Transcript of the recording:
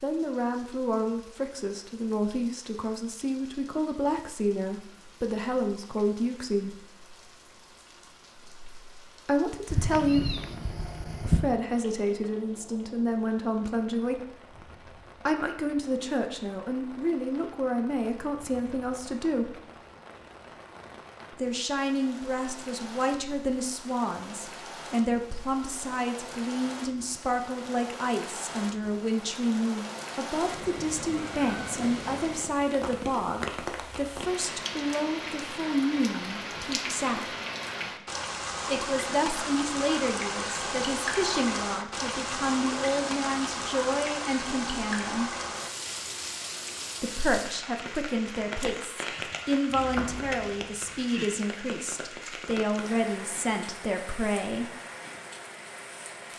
Then the ram flew on with Phrixus to the northeast across a sea which we call the Black Sea now, but the Hellens call it Euxine. I wanted to tell you... Fred hesitated an instant and then went on plungingly. I might go into the church now, and really, look where I may, I can't see anything else to do. Their shining breast was whiter than a swan's, and their plump sides gleamed and sparkled like ice under a wintry moon. Above the distant banks on the other side of the bog, the first glow of the full moon peeps out. It was thus in his later years that his fishing rod had become the old man's joy and companion. The perch have quickened their pace. Involuntarily the speed is increased. They already scent their prey.